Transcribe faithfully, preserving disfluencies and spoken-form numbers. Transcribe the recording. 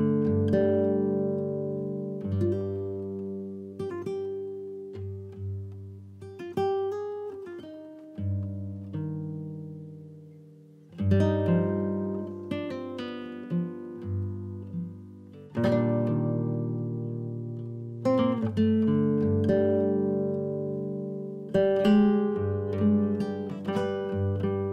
(no speech)